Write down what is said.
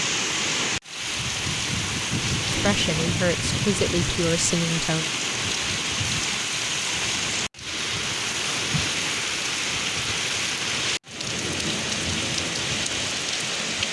expression in her exquisitely pure singing tone.